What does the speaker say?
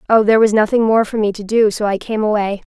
Oh, there was nothing more for me to do, so I came away.